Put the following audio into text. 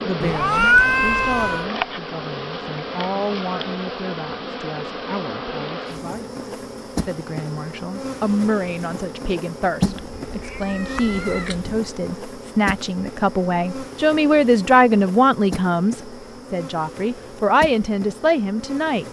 The Baron, his daughter, the governess, and all want me at their backs to ask our Palace advice, said the Grand Marshal. A murrain on such pagan thirst, exclaimed he who had been toasted, snatching the cup away. Show me where this dragon of Wantley comes, said Joffrey, for I intend to slay him tonight.